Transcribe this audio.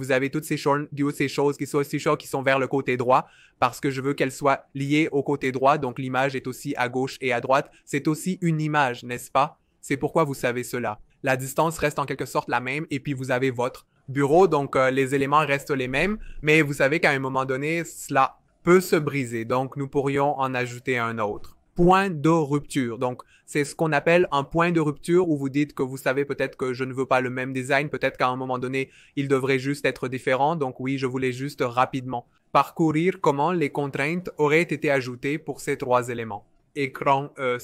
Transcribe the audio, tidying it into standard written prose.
Vous avez toutes ces choses qui sont aussi qui sont vers le côté droit parce que je veux qu'elles soient liées au côté droit. Donc, l'image est aussi à gauche et à droite. C'est aussi une image, n'est-ce pas? C'est pourquoi vous savez cela. La distance reste en quelque sorte la même et puis vous avez votre bureau. Donc, les éléments restent les mêmes. Mais vous savez qu'à un moment donné, cela peut se briser. Donc, nous pourrions en ajouter un autre. Point de rupture. Donc, c'est ce qu'on appelle un point de rupture où vous dites que vous savez peut-être que je ne veux pas le même design. Peut-être qu'à un moment donné, il devrait juste être différent. Donc oui, je voulais juste rapidement parcourir comment les contraintes auraient été ajoutées pour ces 3 éléments. Écran